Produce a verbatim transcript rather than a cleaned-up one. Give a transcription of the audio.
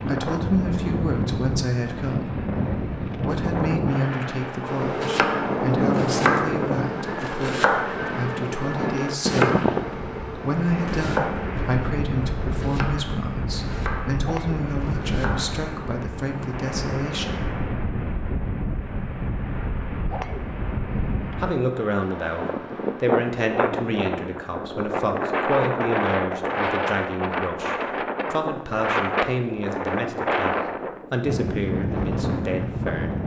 I told him in a few words whence I had come, what had made me undertake the voyage, and how I safely arrived at the port after twenty days' sailing. When I had done, I prayed him to perform his promise, and told him how much I was struck by the frightful desolation. Having looked around about, they were intending to re-enter the copse when a fox quietly emerged with a dragging rush, trotted past them tamely as a domestic cat, and disappeared amidst some dead fern.